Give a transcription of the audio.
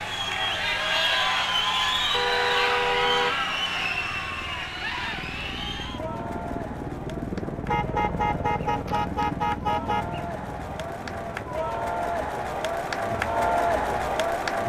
(no speech)